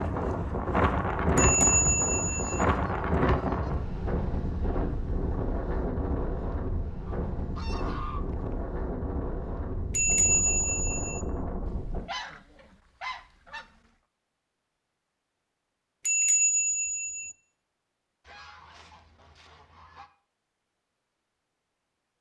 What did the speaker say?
(no speech)